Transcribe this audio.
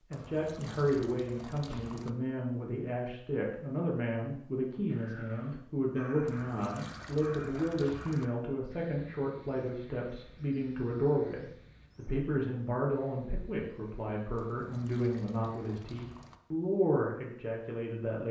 and Jackson hurried away in company with the man with the ash stick. Another man, with a key in his hand, who had been looking on, led the bewildered female to a second short flight of steps leading to a doorway. "The papers in Bardell and Pickwick," replied Herbert, undoing the knot with his teeth. "Lor'!" ejaculated that lady.